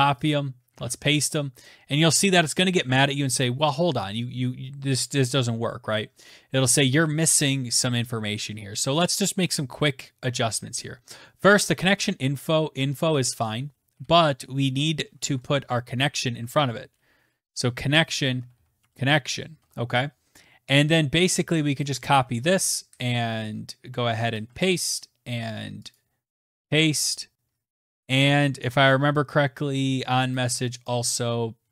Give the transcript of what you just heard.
copy them. Let's paste them. And you'll see that it's going to get mad at you and say, well, hold on, this doesn't work, right? It'll say you're missing some information here. So let's just make some quick adjustments here. First, the connection info is fine, but we need to put our connection in front of it. So connection, okay? And then basically we can just copy this and go ahead and paste and paste. And if I remember correctly, on message also